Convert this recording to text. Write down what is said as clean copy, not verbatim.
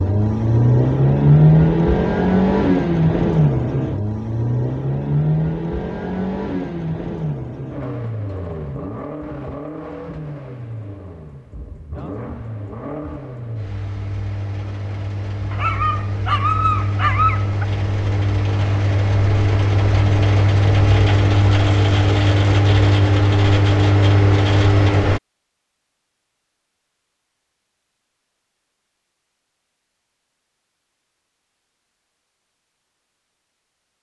(no speech)